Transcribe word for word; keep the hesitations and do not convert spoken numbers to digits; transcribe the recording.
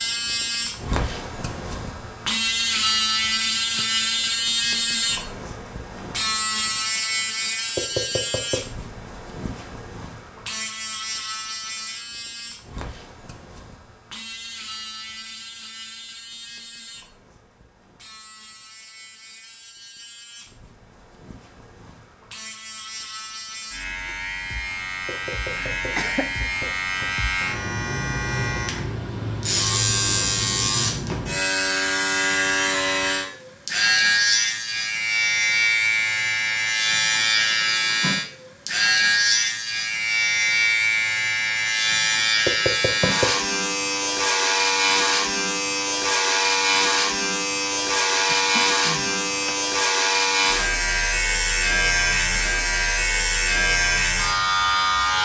(no speech)